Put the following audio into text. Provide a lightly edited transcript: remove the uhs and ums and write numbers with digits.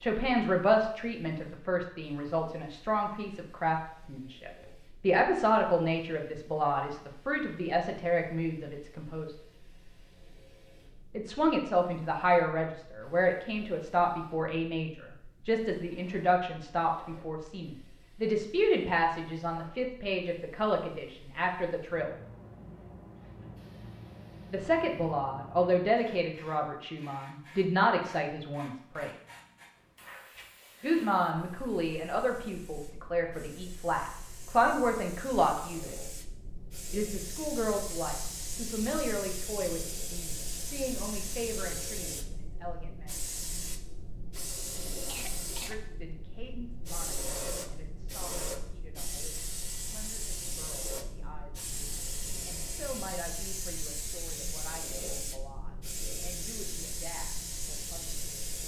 Chopin's robust treatment of the first theme results in a strong piece of craftsmanship. The episodical nature of this ballade is the fruit of the esoteric moods of its composer. It swung itself into the higher register, where it came to a stop before A major, just as the introduction stopped before C. The disputed passage is on the 5th page of the Kullak edition, after the trill. The second ballade, although dedicated to Robert Schumann, did not excite his warmest praise. Gutmann, Mikuli, and other pupils declare for the E-flat. Klindworth and Kullak use it. It is the schoolgirl's delight, who familiarly toy with its theme, seeing only favor and prettiness in its elegant manner. Tristan cadence monocle and its song repeated on the lips, slender as a girl with the eyes of youth. And so might I do for you a story of what I did in the ballade, and do it to a dash.